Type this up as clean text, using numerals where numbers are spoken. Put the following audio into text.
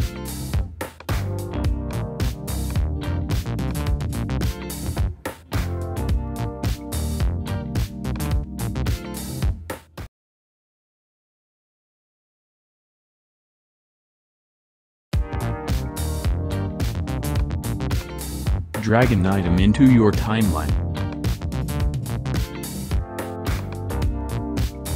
Drag an item into your timeline.